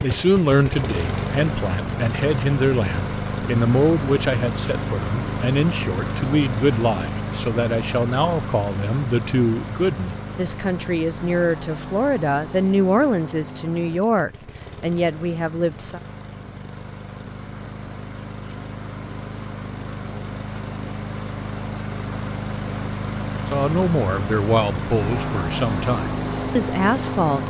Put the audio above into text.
They soon learned to dig and plant and hedge in their land in the mode which I had set for them, and in short, to lead good lives, so that I shall now call them the 2 good men. This country is nearer to Florida than New Orleans is to New York, and yet we have lived saw no more of their wild foes for some time. This asphalt